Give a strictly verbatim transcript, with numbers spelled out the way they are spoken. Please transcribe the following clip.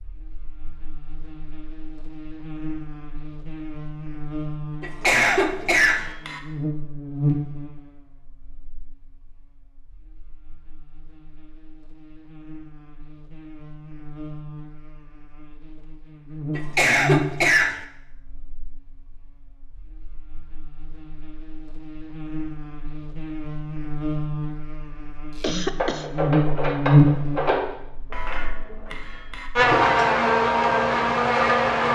(no speech)